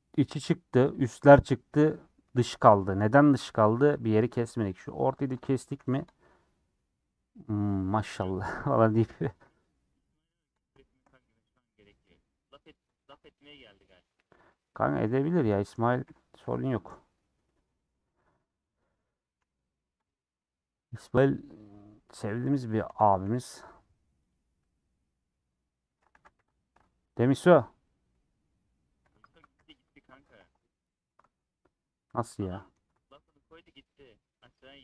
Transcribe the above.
içi çıktı, üstler çıktı, dış kaldı. Neden dış kaldı? Bir yeri kesmedik. Şu ortayı da kestik mi? Maşallah falan deyip. Laf etmeye geldi galiba. Kanka edebilir ya İsmail, sorun yok. İsmail sevdiğimiz bir abimiz. Demiso. Gitti kanka. Nasıl ya? Lafını koydu gitti.